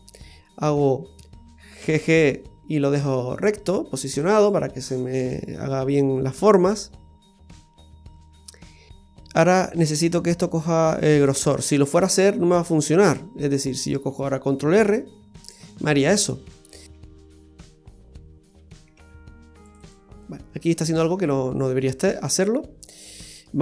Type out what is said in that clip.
hago GG y lo dejo recto, posicionado, para que se me haga bien las formas. Ahora necesito que esto coja grosor. Si lo fuera a hacer no me va a funcionar. Es decir, si yo cojo ahora Control R, me haría eso. Vale, aquí está haciendo algo que no debería hacerlo.